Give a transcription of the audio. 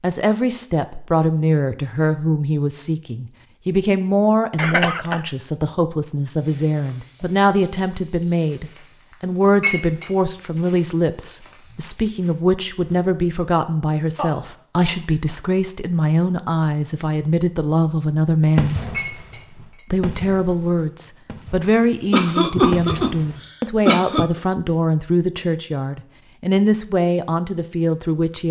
As every step brought him nearer to her whom he was seeking, he became more and more conscious of the hopelessness of his errand. But now the attempt had been made, and words had been forced from Lily's lips, the speaking of which would never be forgotten by herself. "I should be disgraced in my own eyes if I admitted the love of another man." They were terrible words, but very easy to be understood. His way out by the front door and through the churchyard, and in this way onto the field through which he